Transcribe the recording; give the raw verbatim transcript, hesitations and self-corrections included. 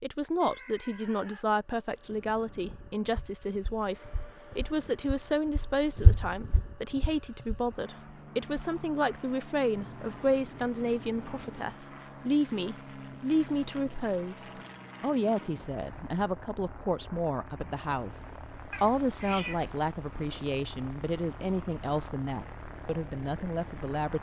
It was not that he did not desire perfect legality, in justice to his wife. It was that he was so indisposed at the time that he hated to be bothered. It was something like the refrain of Gray's Scandinavian prophetess, "Leave me, leave me to repose." "Oh yes," he said, "I have a couple of quarts more up at the house." All this sounds like lack of appreciation, but it is anything else than that. There would have been nothing left of the labyrinth